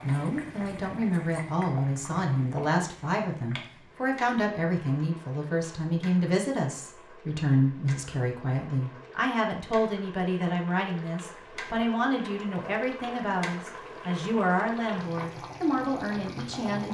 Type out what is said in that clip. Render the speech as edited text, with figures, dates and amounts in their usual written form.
No, but I don't remember at all what I saw in him the last 5 of them, for I found out everything needful the first time he came to visit us," returned Mrs. Carey quietly. "I haven't told anybody that I'm writing this, but I wanted you to know everything about us, as you are our landlord." The marble urn in each hand